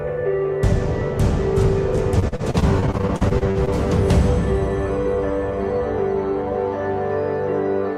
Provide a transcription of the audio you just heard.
(no speech)